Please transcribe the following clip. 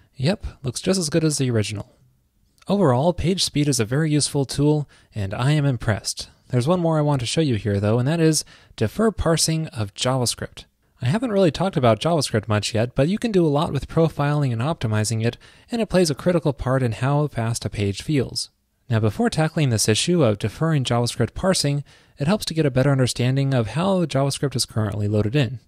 Yep, looks just as good as the original. Overall, PageSpeed is a very useful tool, and I am impressed. There's one more I want to show you here though, and that is defer parsing of JavaScript. I haven't really talked about JavaScript much yet, but you can do a lot with profiling and optimizing it, and it plays a critical part in how fast a page feels. Now before tackling this issue of deferring JavaScript parsing, it helps to get a better understanding of how JavaScript is currently loaded in.